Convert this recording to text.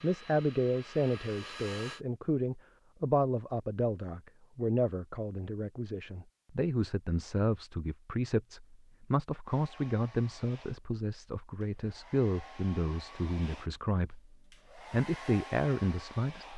Miss Abigail's sanitary stores, including a bottle of Opodeldoc, were never called into requisition. They who set themselves to give precepts must of course regard themselves as possessed of greater skill than those to whom they prescribe, and if they err in the slightest